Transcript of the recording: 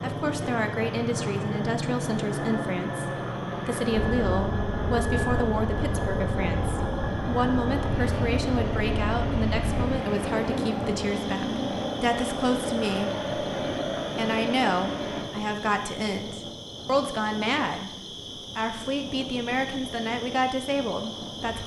Of course, there are great industries and industrial centers in France. The city of Lille was before the war the Pittsburgh of France. One moment the perspiration would break out, and the next moment it was hard to keep the tears back. Death is close to me, and I know I have got to end. The world's gone mad. Our fleet beat the Americans the night we got disabled. That's